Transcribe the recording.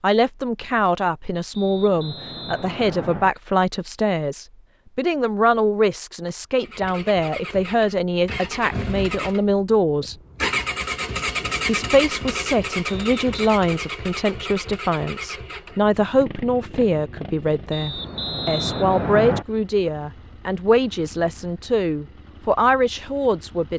I left them cowed up in a small room at the head of a back flight of stairs, bidding them run all risks and escape down there if they heard any attack made on the mill doors. His face was set into rigid lines of contemptuous defiance. Neither hope nor fear could be read there. While bread grew dear, and wages lessened too, for Irish hordes were